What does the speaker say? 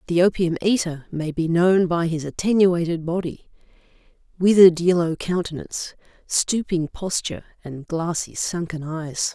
The opium eater may be known by his attenuated body, withered yellow countenance, stooping posture and glassy sunken eyes.